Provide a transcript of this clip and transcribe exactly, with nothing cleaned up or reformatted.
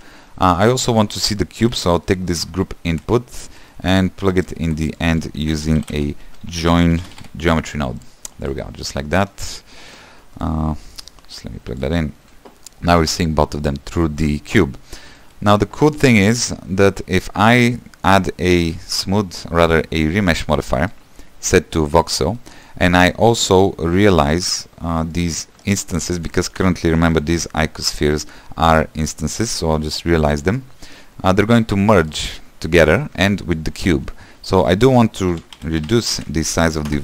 Uh, I also want to see the cube, so I'll take this group input and plug it in the end using a join geometry node. There we go, just like that. Uh, so let me plug that in. Now we're seeing both of them through the cube. Now the cool thing is that if I add a smooth, rather a remesh modifier set to voxel, and I also realize uh, these instances, because currently, remember, these icospheres are instances, so I'll just realize them. Uh, they're going to merge together and with the cube. So I do want to reduce the size of the